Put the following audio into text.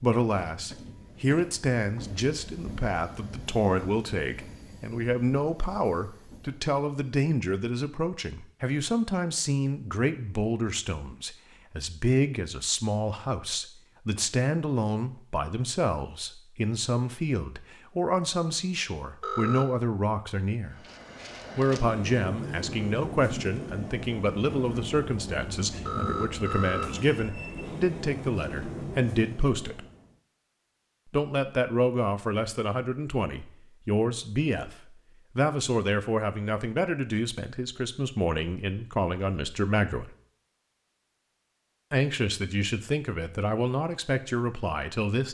But alas, here it stands just in the path that the torrent will take, and we have no power to tell of the danger that is approaching. Have you sometimes seen great boulder stones, as big as a small house, that stand alone by themselves in some field or on some seashore where no other rocks are near? Whereupon Jem, asking no question and thinking but little of the circumstances under which the command was given, did take the letter and did post it. Don't let that rogue off for less than 120. Yours, B.F. Vavasor, therefore, having nothing better to do, spent his Christmas morning in calling on Mr. Magruin. Anxious that you should think of it, that I will not expect your reply till this